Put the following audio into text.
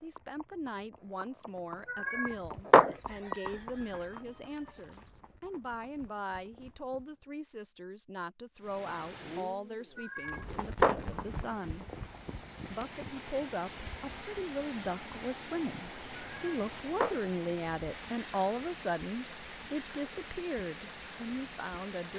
He spent the night once more at the mill, and gave the miller his answer, and by and by he told the three sisters not to throw out all their sweepings in the face of the sun. But that he pulled up a pretty little duck was swimming. He looked wonderingly at it, and all of a sudden it disappeared, and he found under